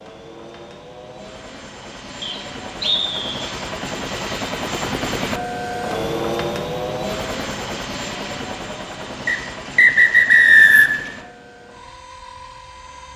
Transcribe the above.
(no speech)